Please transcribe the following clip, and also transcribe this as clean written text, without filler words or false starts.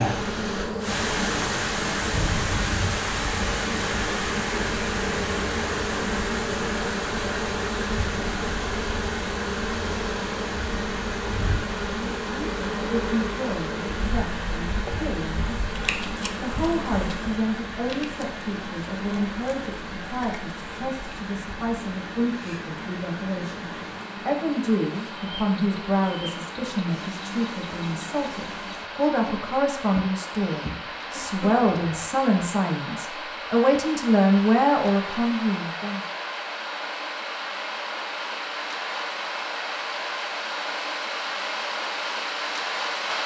With control of express and superior history, the whole house presented only set features that would encourage its proprietor to trust to the sufficing of infrequent redecoration. Every Jew, upon whose brow the suspicion that his truth had been insulted, pulled up a corresponding store, swelled in sullen silence, awaiting to learn where or upon whom vengeance.